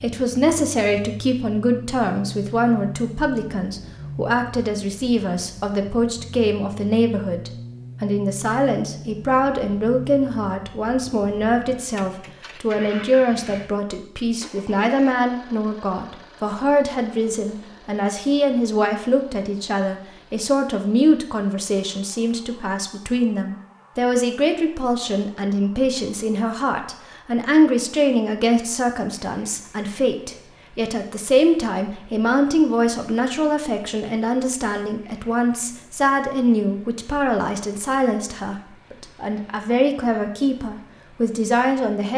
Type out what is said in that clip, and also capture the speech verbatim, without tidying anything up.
It was necessary to keep on good terms with one or two publicans who acted as receivers of the poached game of the neighborhood, and in the silence a proud and broken heart once more nerved itself to an endurance that brought it peace with neither man nor God. For Herd had risen, and as he and his wife looked at each other, a sort of mute conversation seemed to pass between them. There was a great repulsion and impatience in her heart, an angry straining against circumstance and fate, yet at the same time a mounting voice of natural affection and understanding, at once sad and new, which paralyzed and silenced her, and a very clever keeper, with designs on the head